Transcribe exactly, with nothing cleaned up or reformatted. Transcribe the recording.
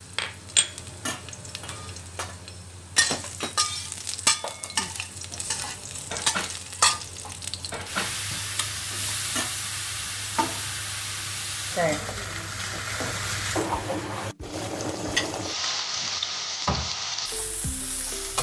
Okay.